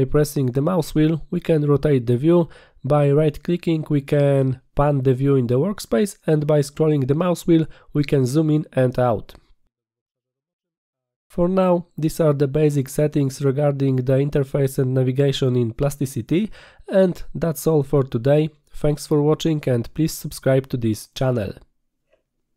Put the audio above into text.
By pressing the mouse wheel, we can rotate the view. By right-clicking, we can pan the view in the workspace, and by scrolling the mouse wheel, we can zoom in and out. For now, these are the basic settings regarding the interface and navigation in Plasticity, and that's all for today. Thanks for watching and please subscribe to this channel.